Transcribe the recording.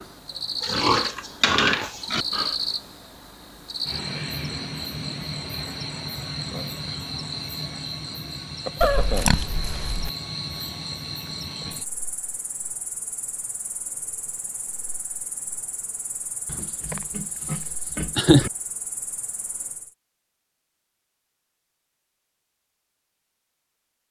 (no speech)